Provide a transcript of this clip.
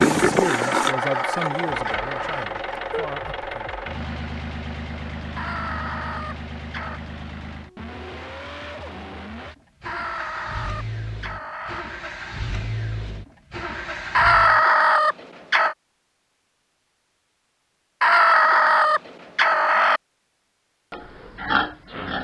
experience was of some years ago in China, far up